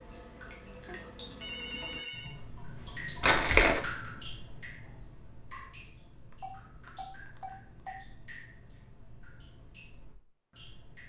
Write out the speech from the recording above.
(no speech)